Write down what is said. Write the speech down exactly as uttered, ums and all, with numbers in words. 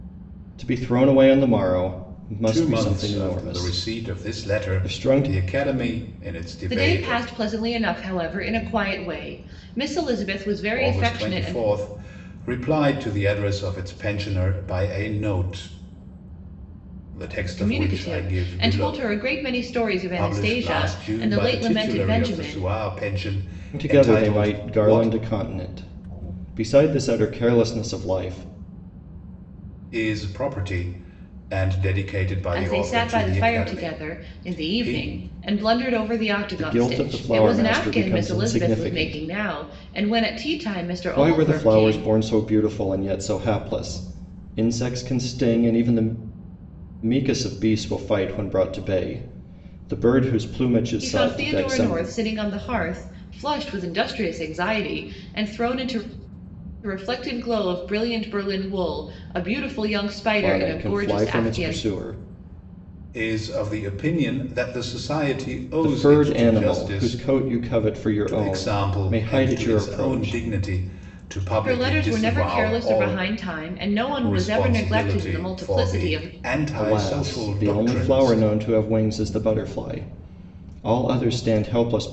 To be thrown away on the morrow must Two be something enormous. The receipt of this letter, strung to the Academy in its debate. The day passed pleasantly enough, however, in a quiet way. Miss Elizabeth was very August affectionate twenty-fourth, and replied to the address of its pensioner by a note, the text of which I give and told her a great many stories of Anastasia and the late lamented Benjamin. Pension, Together they might garland a continent. Beside this utter carelessness of life, is property and dedicated by As the author to the As they sat by the, the fire Academy. Together in the evening he, and blundered over the octagon the stage. It was an Afghan Miss Elizabeth was making now, and when at tea time Mister Why were the flowers came, born so beautiful and yet so hapless? Insects can sting, and even the meekest of beasts will fight when brought to bay. The bird whose plumage is sought to deck summer. North sitting on the hearth, flushed with industrious anxiety, and thrown into the reflected glow of brilliant Berlin wool, a beautiful young spider in a gorgeous Afghan is of the opinion that the society owes the furred it to animal justice, whose coat you covet for your own, example, may hide at your approach. Own dignity to publicly Her letters were never careless or behind time, and no one was ever neglected in the multiplicity of anti-social Alas, the only flower known to have wings is the butterfly. All others stand helpless